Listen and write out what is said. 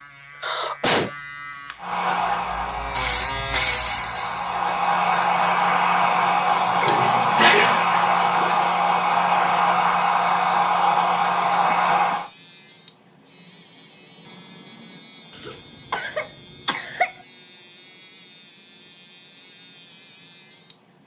(no speech)